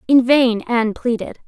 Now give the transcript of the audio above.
In vain, Anne pleaded.